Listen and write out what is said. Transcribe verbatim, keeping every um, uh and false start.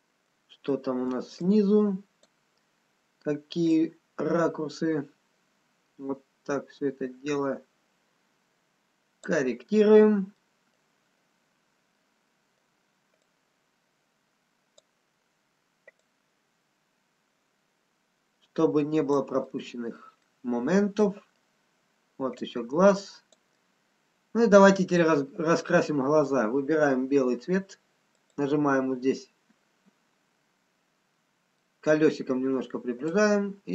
Что там у нас снизу? Какие ракурсы? Вот так все это дело корректируем. Чтобы не было пропущенных моментов. Вот еще глаз. Ну и давайте теперь раз, раскрасим глаза. Выбираем белый цвет. Нажимаем вот здесь. Колесиком немножко приближаем.